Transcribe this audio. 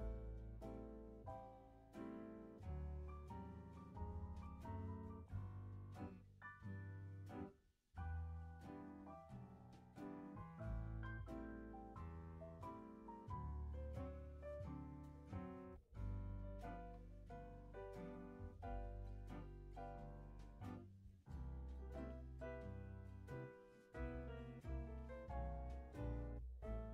(no speech)